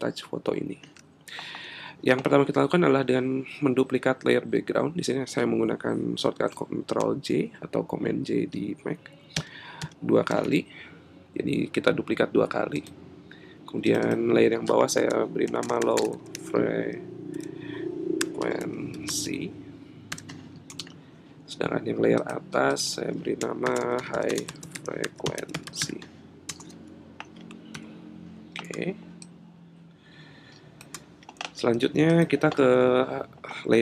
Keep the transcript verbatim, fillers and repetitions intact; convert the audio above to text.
touch foto ini. Yang pertama kita lakukan adalah dengan menduplikat layer background. Di sini saya menggunakan shortcut control J atau command J di Mac dua kali. Jadi kita duplikat dua kali. Kemudian layer yang bawah saya beri nama low frequency. Sedangkan yang layer atas saya beri nama high frequency. Oke. Selanjutnya kita ke layer